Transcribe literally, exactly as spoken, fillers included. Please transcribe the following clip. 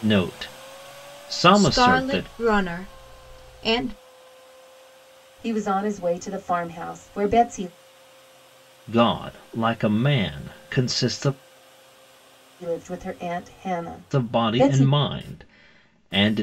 Note: some assert that Runner and he was on his way to the farmhouse where Betsy. God, like a man, consists of lived with her Aunt Hannah, of body Betsy. and mind, and